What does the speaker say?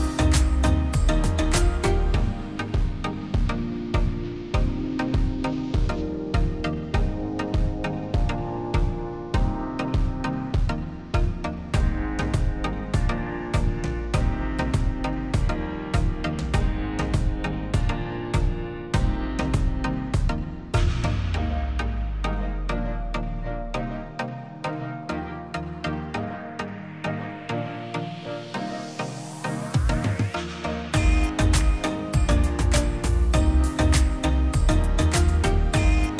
(no speech)